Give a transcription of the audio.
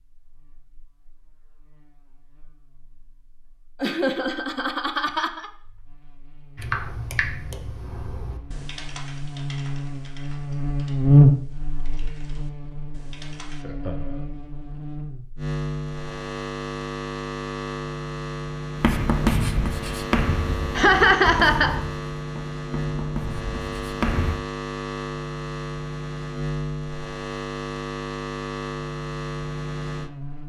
(no speech)